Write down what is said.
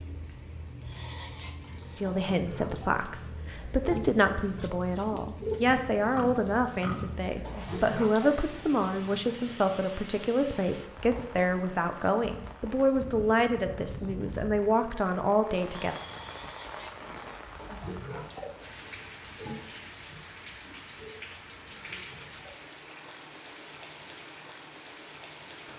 Steal the hen, said the fox. But this did not please the boy at all. Yes, they are old enough, answered they, but whoever puts them on and wishes himself at a particular place gets there without going. The boy was delighted at this news, and they walked on all day together.